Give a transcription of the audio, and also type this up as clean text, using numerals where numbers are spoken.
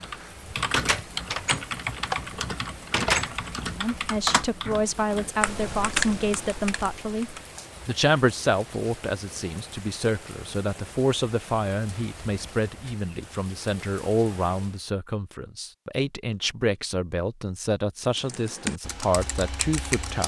As she took Roy's violets out of their box and gazed at them thoughtfully. The chamber itself ought, as it seems, to be circular, so that the force of the fire and heat may spread evenly from the center all round the circumference. 8-inch bricks are built and set at such a distance apart that 2 foot tall